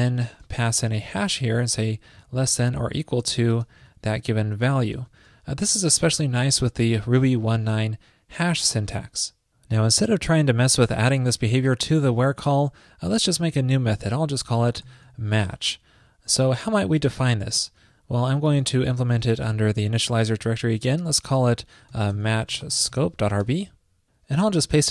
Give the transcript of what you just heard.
Then pass in a hash here and say less than or equal to that given value. This is especially nice with the Ruby 1.9 hash syntax. Now instead of trying to mess with adding this behavior to the where call, let's just make a new method. I'll just call it match. So how might we define this? Well, I'm going to implement it under the initializer directory again. Let's call it match scope.rb. And I'll just paste